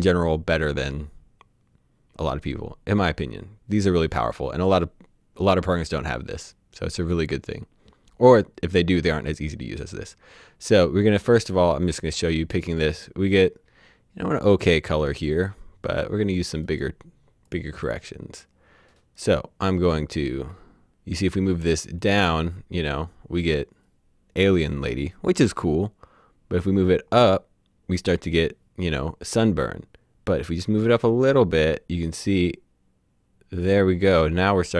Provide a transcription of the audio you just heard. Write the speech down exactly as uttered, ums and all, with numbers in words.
in general better than a lot of people, in my opinion. These are really powerful, and a lot of a lot of programs don't have this, so it's a really good thing. Or if they do, they aren't as easy to use as this. So we're gonna first of all, I'm just gonna show you picking this. We get, you know, an okay color here, but we're gonna use some bigger, bigger corrections. So I'm going to, you see, if we move this down, you know, we get alien lady, which is cool. But if we move it up, we start to get, you know, sunburn. But if we just move it up a little bit, you can see, there we go. Now we're starting